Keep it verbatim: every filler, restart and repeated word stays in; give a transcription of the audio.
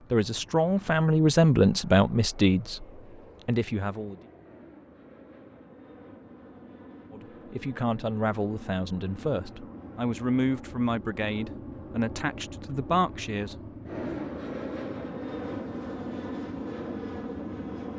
There is a strong family resemblance about misdeeds, and if you have all the if you can't unravel the thousand and first. I was removed from my brigade and attached to the Berkshires.